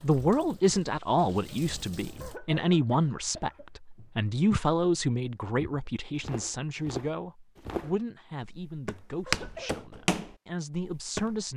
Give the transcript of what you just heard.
The world isn't at all what it used to be, in any one respect, and you fellows who made great reputations centuries ago wouldn't have even the ghost of a show now. As the absurdist